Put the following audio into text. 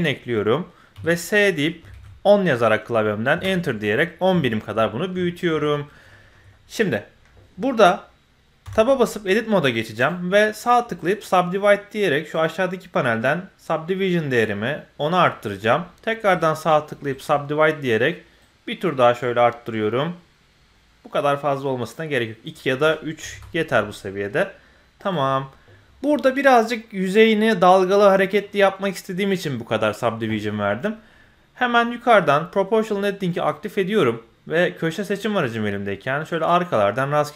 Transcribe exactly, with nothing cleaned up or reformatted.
ekliyorum ve S deyip on yazarak klavyemden Enter diyerek on birim kadar bunu büyütüyorum. Şimdi burada taba basıp Edit moda geçeceğim ve sağ tıklayıp Subdivide diyerek şu aşağıdaki panelden Subdivision değerimi ona arttıracağım. Tekrardan sağ tıklayıp Subdivide diyerek bir tur daha şöyle arttırıyorum. Bu kadar fazla olmasına gerek yok. iki ya da üç yeter bu seviyede. Tamam. Burada birazcık yüzeyini dalgalı hareketli yapmak istediğim için bu kadar Subdivision verdim. Hemen yukarıdan Proportional Editing'i aktif ediyorum ve köşe seçim aracım elimdeyken şöyle arkalardan rastgele